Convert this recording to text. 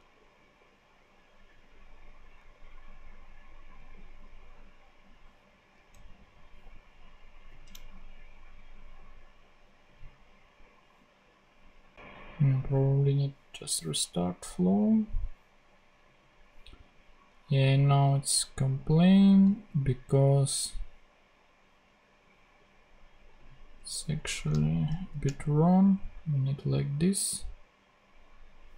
Probably need just restart flow. Yeah, now it's complaining because it's actually a bit wrong. We need like this.